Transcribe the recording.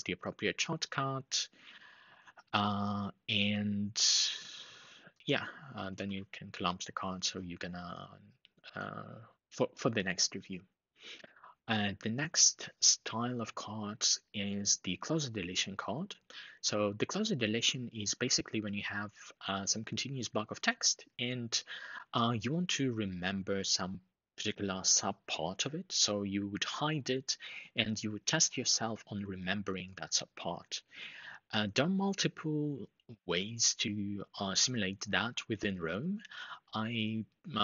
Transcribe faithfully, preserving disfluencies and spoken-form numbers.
the appropriate shortcut. Uh, and yeah, uh, then you can collapse the card so you're gonna uh, for, for the next review. Uh, the next style of cards is the closer deletion card. So the closer deletion is basically when you have uh, some continuous block of text and uh, you want to remember some particular sub part of it. So you would hide it and you would test yourself on remembering that sub part. Uh, there are multiple ways to uh, simulate that within Roam. I uh,